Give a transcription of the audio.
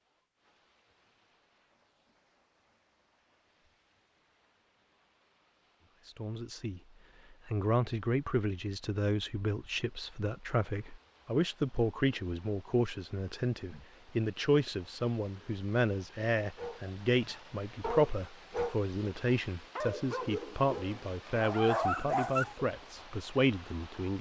storms at sea, and granted great privileges to those who built ships for that traffic. I wish the poor creature was more cautious and attentive in the choice of someone whose manners, air, and gait might be proper for his imitation. He partly by fair words and partly by threats persuaded them to engage